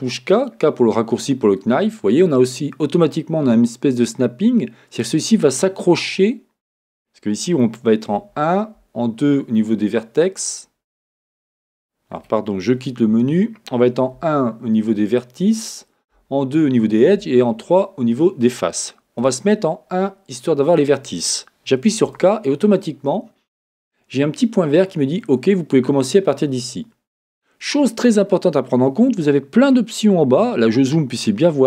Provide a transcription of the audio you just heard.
push K, K pour le raccourci pour le knife. Vous voyez, on a aussi automatiquement on a une espèce de snapping. C'est-à-dire que celui-ci va s'accrocher. Parce que ici, on va être en 1, en 2 au niveau des vertex. Alors pardon, je quitte le menu. On va être en 1 au niveau des vertices, en 2 au niveau des edges et en 3 au niveau des faces. On va se mettre en 1 histoire d'avoir les vertices. J'appuie sur K et automatiquement, j'ai un petit point vert qui me dit « Ok, vous pouvez commencer à partir d'ici ». Chose très importante à prendre en compte, vous avez plein d'options en bas. Là, je zoome puis c'est bien voir.